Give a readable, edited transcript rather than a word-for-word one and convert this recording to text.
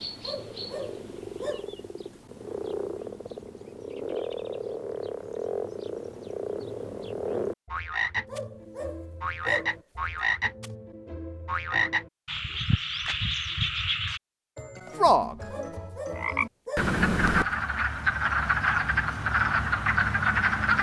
Frog.